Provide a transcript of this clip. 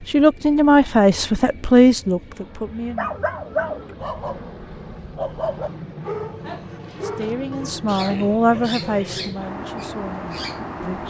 She looked into my face with that pleased look that put me in staring and smiling all over her face the moment she saw me.